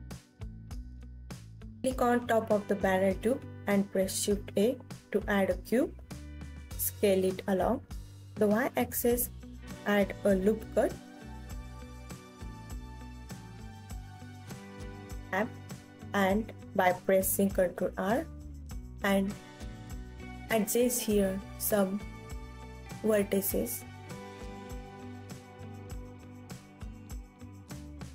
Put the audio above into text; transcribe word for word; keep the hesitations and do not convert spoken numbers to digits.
Click on top of the panel tube and press Shift A to add a cube. Scale it along the y-axis, add a loop cut. And by pressing Ctrl R and adjust here some vertices.